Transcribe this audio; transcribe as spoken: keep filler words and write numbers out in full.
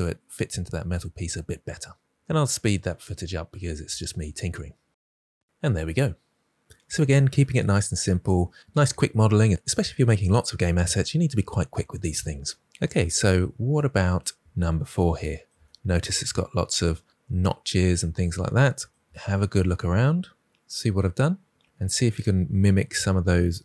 so it fits into that metal piece a bit better. And I'll speed that footage up because it's just me tinkering. And there we go. So again, keeping it nice and simple, nice quick modeling, especially if you're making lots of game assets, you need to be quite quick with these things. Okay, so what about number four here? Notice it's got lots of notches and things like that. Have a good look around, see what I've done, and see if you can mimic some of those